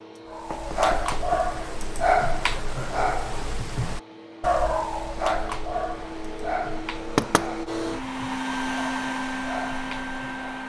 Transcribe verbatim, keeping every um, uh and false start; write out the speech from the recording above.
(no speech)